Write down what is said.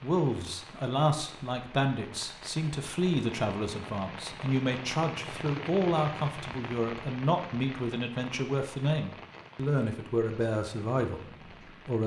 Wolves, alas, like bandits, seem to flee the traveller's advance, and you may trudge through all our comfortable Europe and not meet with an adventure worth the name. Learn if it were a bare survival, or